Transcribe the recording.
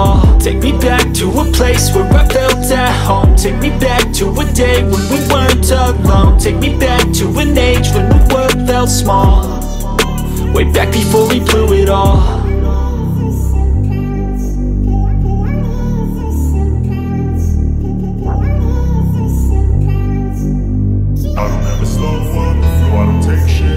Take me back to a place where I felt at home. Take me back to a day when we weren't alone. Take me back to an age when the world felt small. Way back before we blew it all.